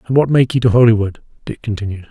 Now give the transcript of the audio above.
And what make ye to Holywood? Dick continued.